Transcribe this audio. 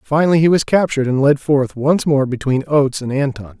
Finally he was captured and led forth once more between Oates and Anton.